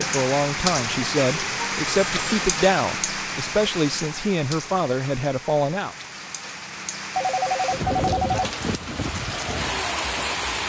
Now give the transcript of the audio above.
for a long time, she said, except to keep it down, especially since he and her father had had a falling out.